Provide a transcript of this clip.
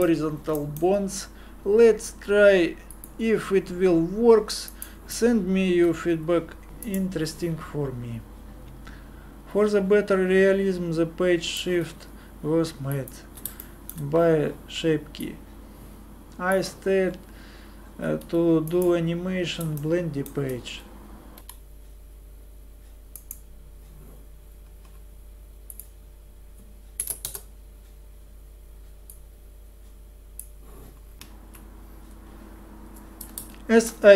horizontal bonds. Let's try if it will works. Send me your feedback, interesting for me. For the better realism, the page shift was made by shape key. I stayed to do animation blendy page. As I